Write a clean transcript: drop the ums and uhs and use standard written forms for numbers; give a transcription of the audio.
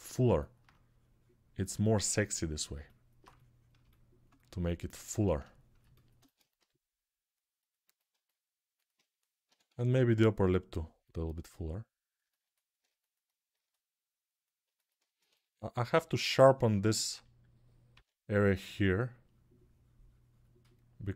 fuller. It's more sexy this way. To make it fuller. And maybe the upper lip too, a little bit fuller. I have to sharpen this area here,